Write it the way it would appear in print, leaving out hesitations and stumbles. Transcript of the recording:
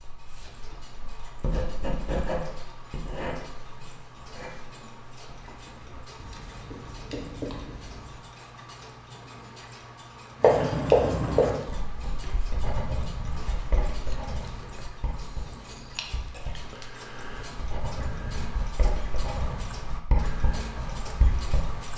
(no speech)